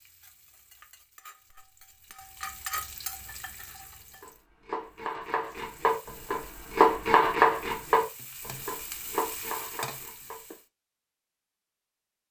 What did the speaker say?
(no speech)